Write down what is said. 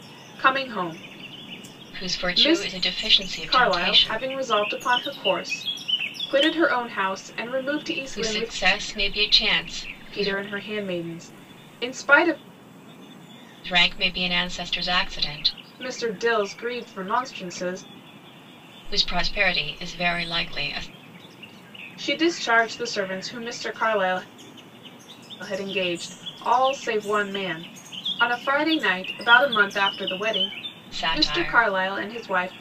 Coming home. Whose virtue is a deficiency of Carlisle, temptation. Having resolved upon her course, quitted her own house and removed to East Lynne. Whose success may be a chance. Peter and her handmaidens. In spite of rank may be an ancestor's accident. Mr. Dill's grieved remonstrances. Whose prosperity is very likely. She discharged the servants whom Mr. Carlisle had engaged, all save one man. On a Friday night, about a month after the wedding, Satire. Mr. Carlisle and his wife